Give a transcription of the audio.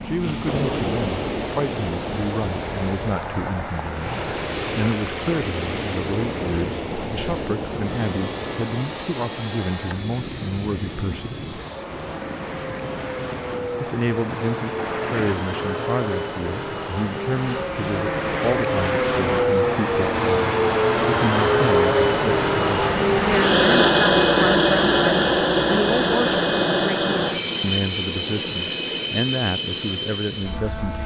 She was a good natured woman, quite willing to do right when it was not too inconvenient, and it was clear to her that of late years bishoprics and abbeys had been too often given to most unworthy persons. This enabled Vincent to carry his mission farther afield, and he determined to visit all the Fathers present in the seat that fall, taking Marseilles as his first station. There he was surrounded by friends and enemies, and the old Order had a great deal to demand for the position, and that, as he was evidently destined to